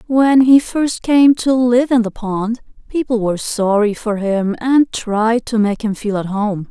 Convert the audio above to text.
When he first came to live in the pond, people were sorry for him and tried to make him feel at home.